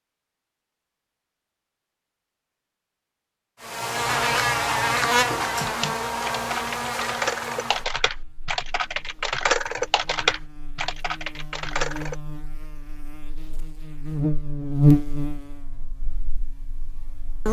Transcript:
(no speech)